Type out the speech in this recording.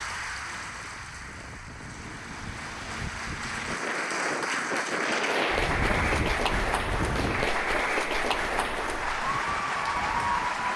(no speech)